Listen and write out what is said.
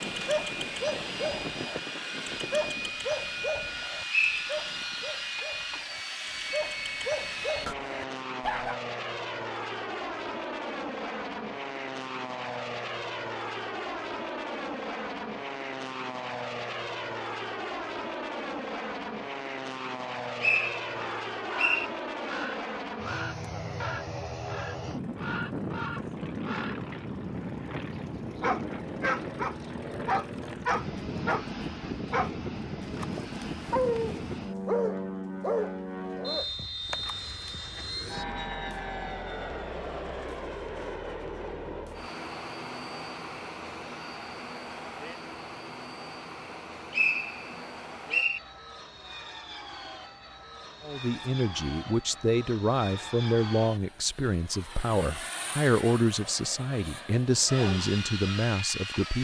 The energy which they derive from their long experience of power, higher orders of society, and descends into the mass of the people.